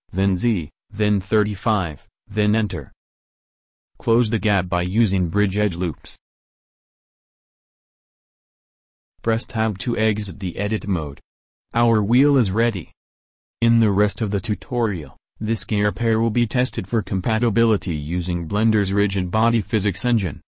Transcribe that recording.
then Z, then 35, then enter. Close the gap by using bridge edge loops. Press Tab to exit the edit mode. Our wheel is ready. In the rest of the tutorial, this gear pair will be tested for compatibility using Blender's rigid body physics engine.